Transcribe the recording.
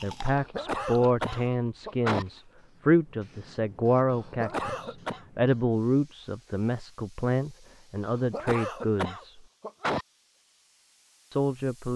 Their packs bore tanned skins, fruit of the saguaro cactus, edible roots of the mescal plant, and other trade goods. Soldier